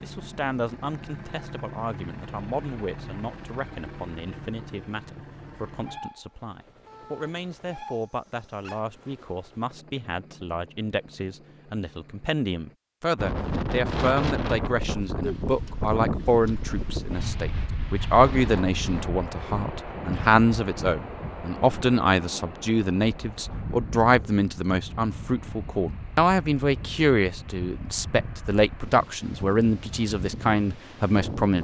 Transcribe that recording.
This will stand as an uncontestable argument that our modern wits are not to reckon upon the infinity of matter for a constant supply. What remains therefore but that our last recourse must be had to large indexes and little compendium. Further, they affirm that digressions in a book are like foreign troops in a state, which argue the nation to want a heart and hands of its own, and often either subdue the natives or drive them into the most unfruitful corner. Now I have been very curious to inspect the late productions wherein the beauties of this kind have most prominently